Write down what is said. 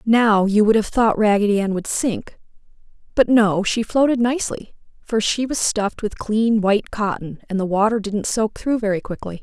Now you would have thought Raggedy Ann would sink. But no, she floated nicely, for she was stuffed with clean white cotton and the water didn't soak through very quickly.